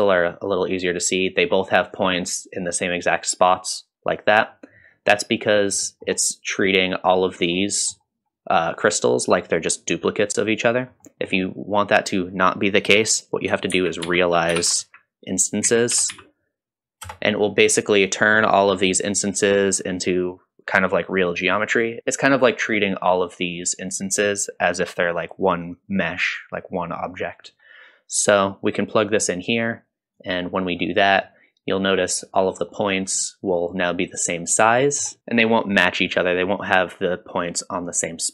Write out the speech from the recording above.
are a little easier to see. They both have points in the same exact spots like that. That's because it's treating all of these crystals like they're just duplicates of each other. If you want that to not be the case, what you have to do is realize instances, and it will basically turn all of these instances into kind of like real geometry. It's kind of like treating all of these instances as if they're like one mesh, like one object. So we can plug this in here, and when we do that, you'll notice all of the points will now be the same size, and they won't match each other. They won't have the points on the same spot.